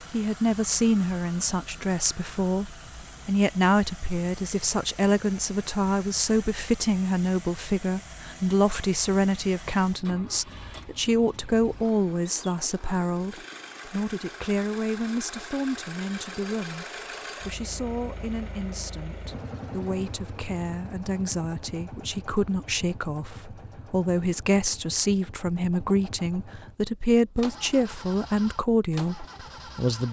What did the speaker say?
He had never seen her in such dress before, and yet now it appeared as if such elegance of attire was so befitting her noble figure and lofty serenity of countenance, that she ought to go always thus apparelled. Nor did it clear away when Mr. Thornton entered the room, for she saw in an instant the weight of care and anxiety which he could not shake off, although his guest received from him a greeting that appeared both cheerful and cordial. Was the